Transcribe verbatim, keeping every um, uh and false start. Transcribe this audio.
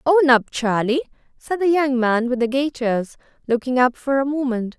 Own up, Charlie, said the young man with the gaiters, looking up for a moment.